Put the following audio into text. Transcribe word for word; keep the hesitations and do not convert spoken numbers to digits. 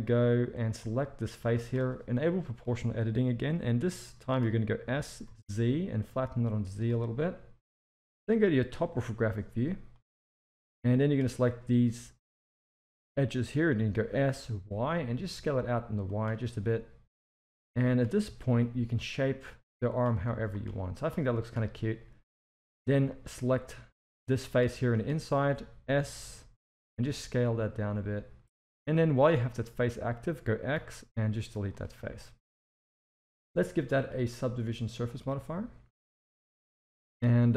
Go and select this face here, enable proportional editing again, and this time you're going to go S, Z, and flatten it on Z a little bit. Then go to your top orthographic view, and then you're going to select these edges here, and then go S, Y, and just scale it out in the Y just a bit. And at this point, you can shape the arm however you want. So I think that looks kind of cute. Then select this face here on the inside, S, and just scale that down a bit. And then while you have that face active, go X and just delete that face. Let's give that a subdivision surface modifier. And